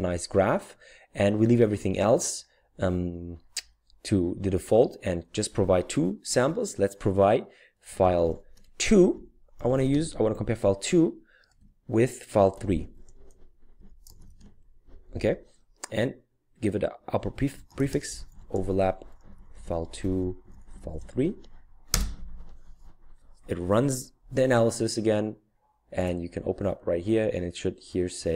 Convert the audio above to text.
nice graph, and we leave everything else to the default and just provide 2 samples. Let's provide file 2. I want to compare file 2 with file 3. Okay, and give it an upper prefix, overlap file 2, file 3. It runs the analysis again, and you can open up right here, and it should here say